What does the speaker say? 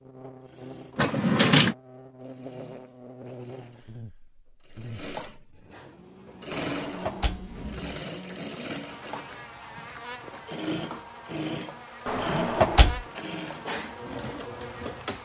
(no speech)